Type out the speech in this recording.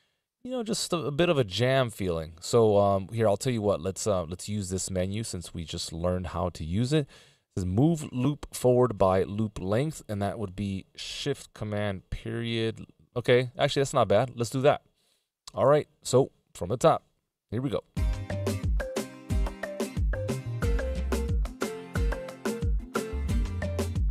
You know, just a bit of a jam feeling. So here, I'll tell you what, let's use this menu since we just learned how to use it. It says move loop forward by loop length, and that would be shift command period. Okay, actually that's not bad. Let's do that. All right, so from the top, here we go.